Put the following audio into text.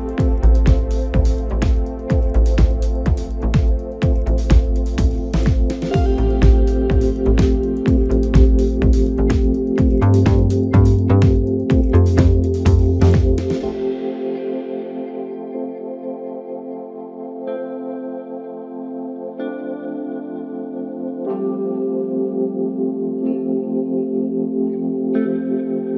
(no speech)